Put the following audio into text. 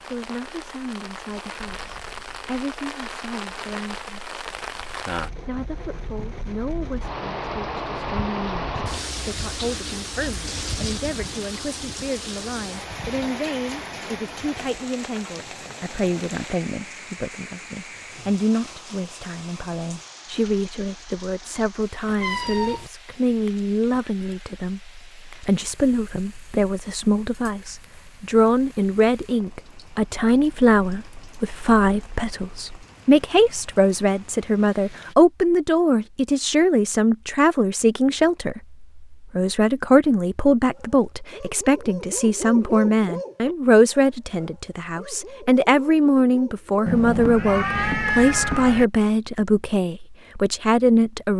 There was not a sound inside the house. Everything was silent around him. Neither footfall nor whispers reached the straining ears. They caught hold of him firmly and endeavoured to untwist his beard from the line, but in vain. It was too tightly entangled. I pray you do not pain me, he broke in gruffly, and do not waste time in parleying. She reiterated the words several times, her lips clinging lovingly to them. And just below them there was a small device, drawn in red ink, a tiny flower with 5 petals. "Make haste, Rose Red," said her mother. "Open the door. It is surely some traveller seeking shelter." Rose Red accordingly pulled back the bolt, expecting to see some poor man. Rose Red attended to the house, and every morning before her mother awoke, placed by her bed a bouquet, which had in it a